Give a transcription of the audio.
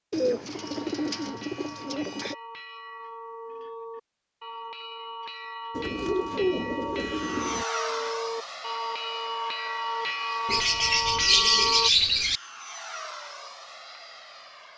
(no speech)